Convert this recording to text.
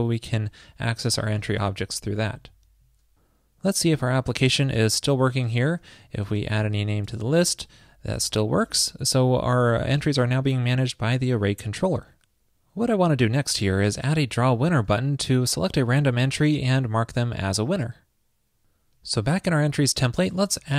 we can access our entry objects through that. Let's see if our application is still working here. If we add any name to the list, that still works. So our entries are now being managed by the array controller. What I want to do next here is add a Draw Winner button to select a random entry and mark them as a winner. So back in our entries template, let's